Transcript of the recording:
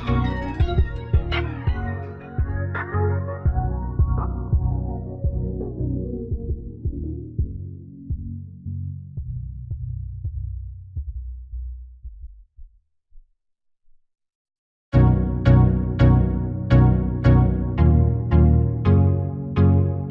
(no speech)